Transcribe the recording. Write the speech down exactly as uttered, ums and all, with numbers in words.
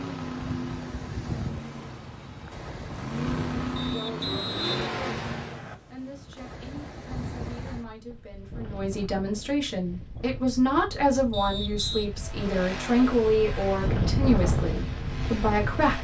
And this check-in can set a might have been for noisy demonstration. It was not as of one who sleeps either tranquilly or continuously, but by a crack